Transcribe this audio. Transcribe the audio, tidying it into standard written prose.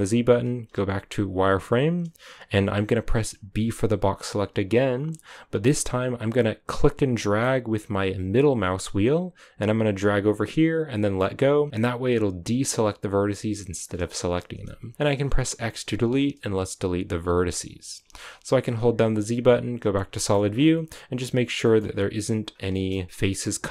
Z button, go back to wireframe, and I'm going to press B for the box select again, but this time I'm going to click and drag with my middle mouse wheel, and I'm going to drag over here and then let go, and that way it'll deselect the vertices instead of selecting them. And I can press X to delete, and let's delete the vertices. So I can hold down the Z button, go back to solid view, and just make sure that there isn't any faces